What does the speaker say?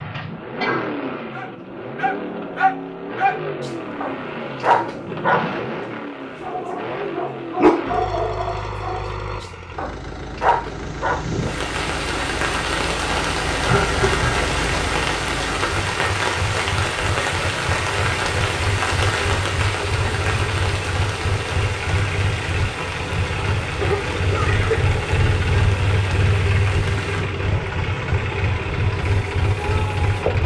(no speech)